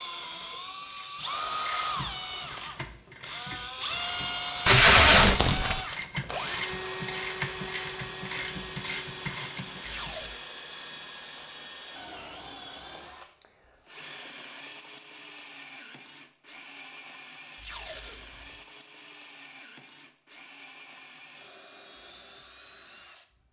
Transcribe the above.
(no speech)